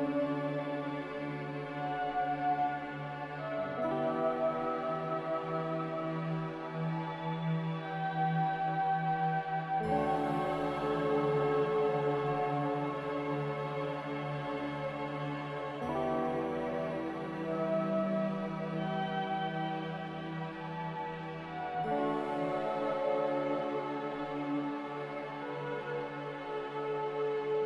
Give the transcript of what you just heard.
(no speech)